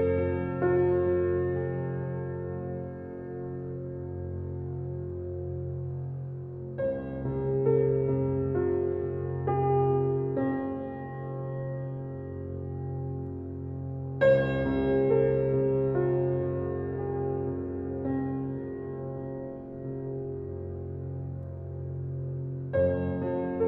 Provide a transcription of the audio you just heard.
(no speech)